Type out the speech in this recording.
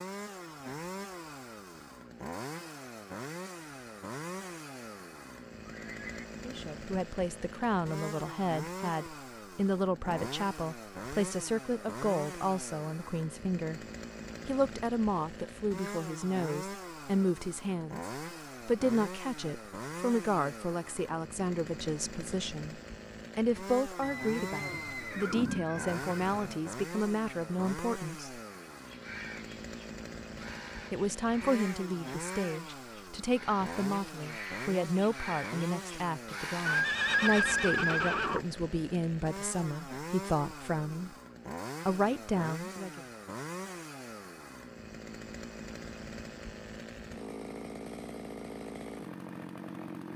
Bishop, who had placed the crown on the little head, had, in the little private chapel, placed a circlet of gold also on the Queen's finger. He looked at a moth that flew before his nose, and moved his hands, but did not catch it, from regard for Alexei Alexandrovich's position. And if both are agreed about it, the details and formalities become a matter of no importance. It was time for him to leave the stage, to take off the motley, for he had no part in the next act of the drama. Nice state my wet curtains will be in by the summer, he thought, frowning. A right down regular.